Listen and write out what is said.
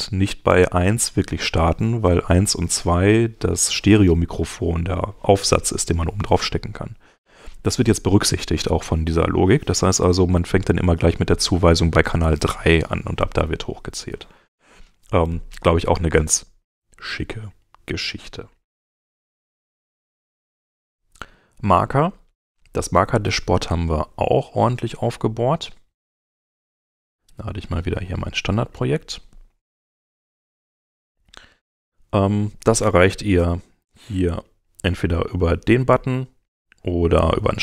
nicht bei 1 wirklich starten, weil 1 und 2 das Stereomikrofon der Aufsatz ist, den man oben drauf stecken kann. Das wird jetzt berücksichtigt auch von dieser Logik. Das heißt also, man fängt dann immer gleich mit der Zuweisung bei Kanal 3 an und ab da wird hochgezählt. Glaube ich auch eine ganz schicke Geschichte. Marker. Das Marker-Dashboard haben wir auch ordentlich aufgebohrt. Da hatte ich mal wieder hier mein Standardprojekt. Das erreicht ihr hier entweder über den Button oder über einen